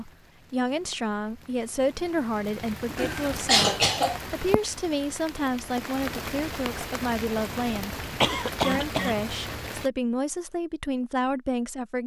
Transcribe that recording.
young and strong, yet so tender-hearted and forgetful of self, appears to me sometimes like one of the clear brooks of my beloved land, pure and fresh, slipping noiselessly between flowered banks of